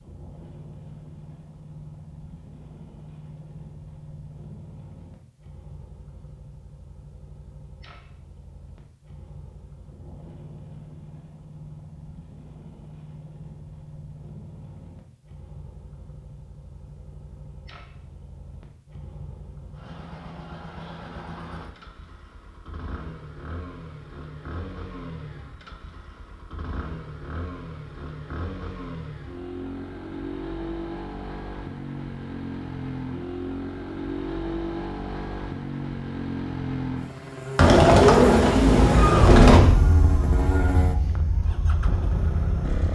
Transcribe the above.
(no speech)